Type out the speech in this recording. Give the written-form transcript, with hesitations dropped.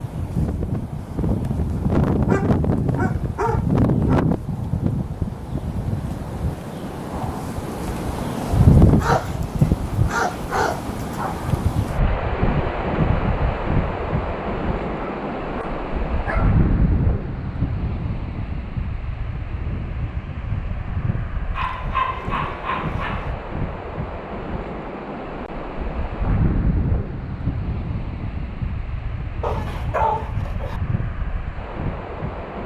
(no speech)